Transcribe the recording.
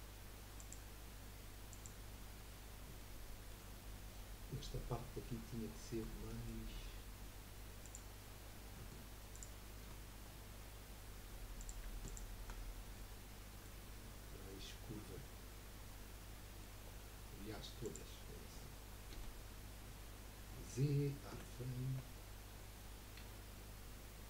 Esta parte aqui tinha que ser mais... curva. Aliás, todas. Z, A,